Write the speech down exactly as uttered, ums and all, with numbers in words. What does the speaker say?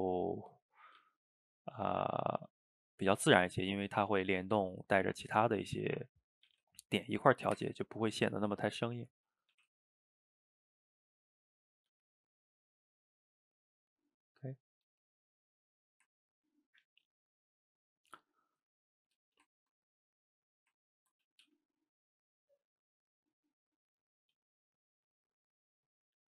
呃比较自然一些，因为它会联动带着其他的一些点一块调节，就不会显得那么太生硬。OK，